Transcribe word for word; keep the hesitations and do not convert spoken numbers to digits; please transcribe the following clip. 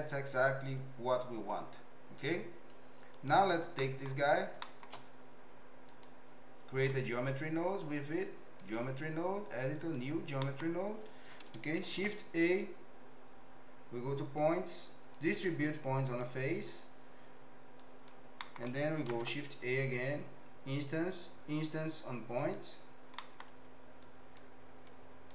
That's exactly what we want. Okay, now let's take this guy, create a geometry node with it, geometry node, editor, new geometry node. Okay, shift A, we go to points, distribute points on a face, and then we go shift A again, instance, instance on points,